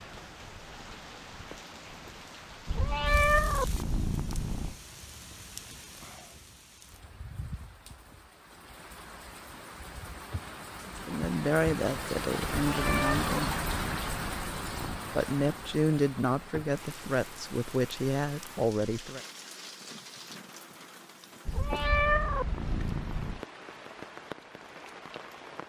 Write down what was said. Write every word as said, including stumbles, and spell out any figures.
And then bury that fiddle into the mountain. But Neptune did not forget the threats with which he had already threatened.